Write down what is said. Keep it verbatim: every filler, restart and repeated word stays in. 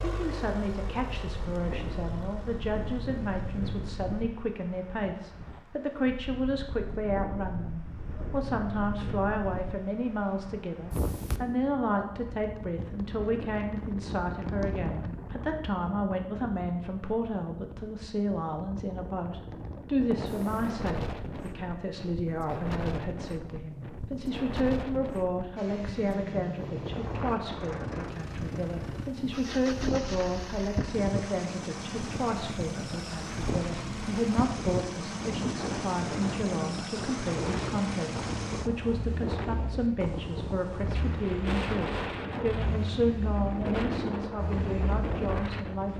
Thinking suddenly to catch this ferocious animal, the judges and matrons would suddenly quicken their pace, but the creature would as quickly outrun them, or sometimes fly away for many miles together, and then alight to take breath until we came within sight of her again. At that time I went with a man from Port Albert to the Seal Islands in a boat. "Do this for my sake," the Countess Lydia Ivanova had said to him. Since his return from abroad, Alexey Alexandrovich had twice called at the country villa. Since his return from abroad, Alexey Alexandrovich had twice called at the country villa. He had not bought the sufficient supply from Geelong to complete his contract, which was to construct some benches for a Presbyterian church. Yet it was soon gone, and ever since I've been doing odd jobs and late